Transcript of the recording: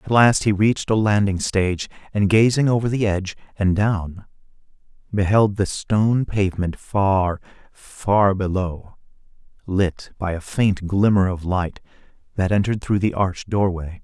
At last he reached a landing stage, and gazing over the edge and down, beheld the stone pavement far, far below, lit by a faint glimmer of light that entered through the arched doorway.